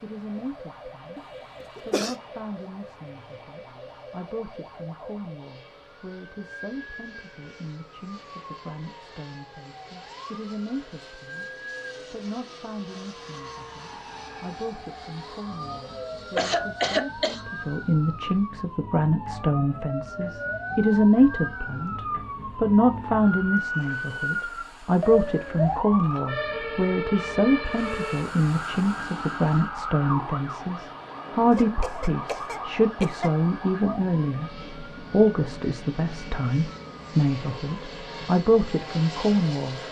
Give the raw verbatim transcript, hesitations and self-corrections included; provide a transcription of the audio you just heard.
It is a native plant, but not found in this neighbourhood. I brought it from Cornwall, where it is so plentiful in the chinks of the granite stone faces. It is a native plant, but not found in this neighbourhood. I brought it from Cornwall, where it is so plentiful in the chinks of the granite stone fences. It is a native plant, but not found in this neighbourhood. I brought it from Cornwall, where it is so plentiful in the chinks of the granite stone fences. Hardy poppies should be sown even earlier. August is the best time. Neighbourhood. I brought it from Cornwall,